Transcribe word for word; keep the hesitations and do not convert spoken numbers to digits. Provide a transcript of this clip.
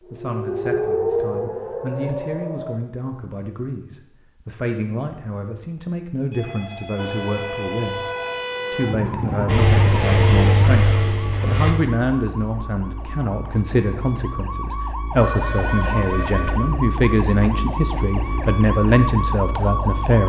The sun had set by this time, and the interior was growing darker by degrees. The fading light, however, seemed to make no difference to those who worked for a will. Too late that I had not exercised moral strength, but the hungry man does not and cannot consider consequences, else a certain hairy gentleman who figures in ancient history had never lent himself to that nefarious